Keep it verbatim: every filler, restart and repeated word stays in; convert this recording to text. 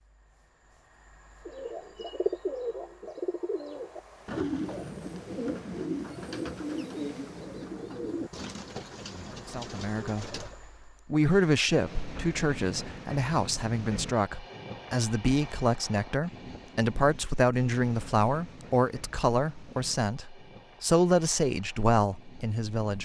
South America. We heard of a ship, two churches, and a house having been struck. As the bee collects nectar and departs without injuring the flower, or its color or scent, so let a sage dwell in his village.